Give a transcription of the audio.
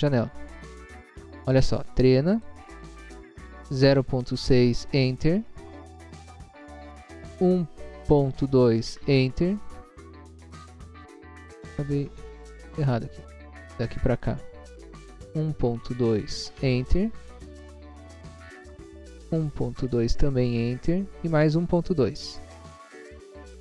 janela. Olha só, treina, 0.6, Enter, 1.2, Enter. Acabei errado aqui, daqui pra cá. 1.2, Enter. 1.2 também Enter. E mais 1.2.